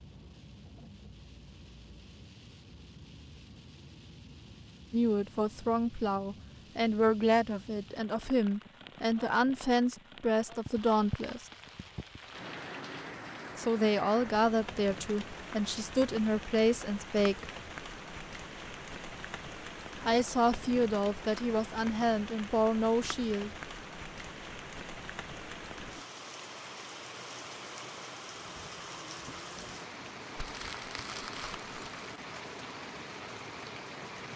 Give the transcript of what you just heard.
Knew it for strong plough, and were glad of it and of him, and the unfenced breast of the Dauntless. So they all gathered thereto, and she stood in her place and spake. I saw Theodulf that he was unhelmed and bore no shield.